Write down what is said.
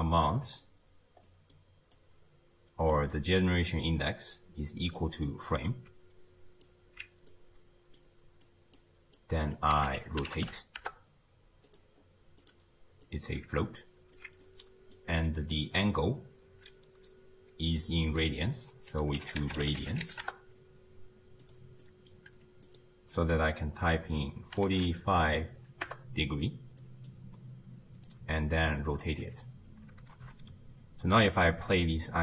amount or the generation index is equal to frame, then I rotate. It's a float, and the angle is in radians, so we do radians, so that I can type in 45 degree and then rotate it. So now if I play this